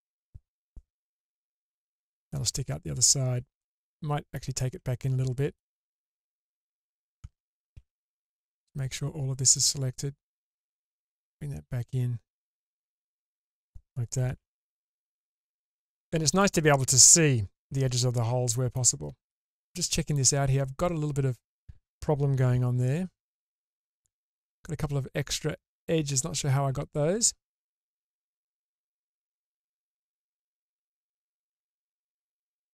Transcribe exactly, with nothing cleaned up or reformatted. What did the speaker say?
That'll stick out the other side. Might actually take it back in a little bit. Make sure all of this is selected. Bring that back in like that. And it's nice to be able to see the edges of the holes where possible. Just checking this out here. I've got a little bit of problem going on there. Got a couple of extra edges. Not sure how I got those.